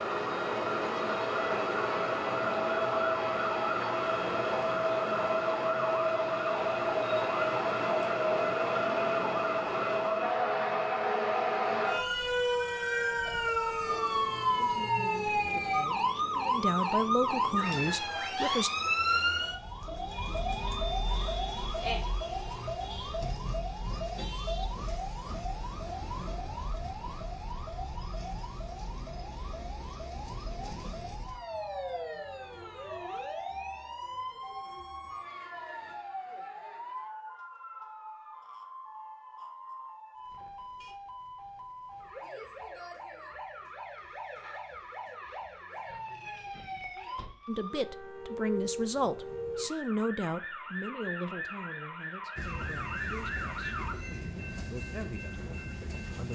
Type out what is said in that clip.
Down by local Khmer Rouge workers. A bit to bring this result. Soon, no doubt, many a little town will have its own ground. With heavy